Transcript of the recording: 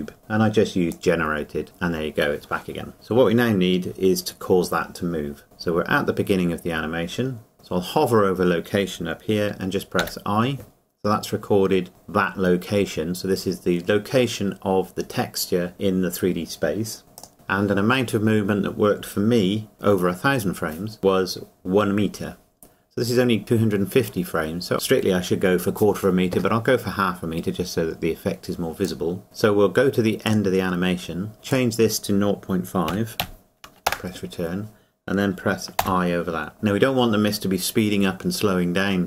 and I just use generated, and there you go, it's back again. So what we now need is to cause that to move. So we're at the beginning of the animation, so I'll hover over location up here and just press I. So that's recorded that location. So this is the location of the texture in the 3D space. And an amount of movement that worked for me over 1000 frames was 1 meter. So this is only 250 frames, so strictly I should go for 1/4 meter, but I'll go for 1/2 meter just so that the effect is more visible. So we'll go to the end of the animation, change this to 0.5, press return, and then press I over that. Now we don't want the mist to be speeding up and slowing down